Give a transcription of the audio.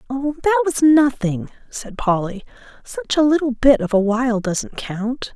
"Oh, that was nothing," said Polly. "Such a little bit of a while doesn't count."